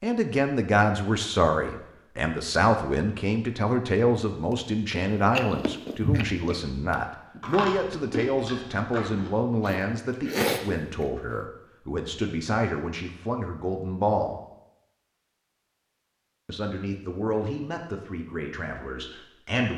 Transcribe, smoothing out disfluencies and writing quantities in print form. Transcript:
And again the gods were sorry, and the south wind came to tell her tales of most enchanted islands, to whom she listened not, nor yet to the tales of temples in lone lands that the east wind told her, who had stood beside her when she flung her golden ball. Underneath the world he met the three gray travelers, and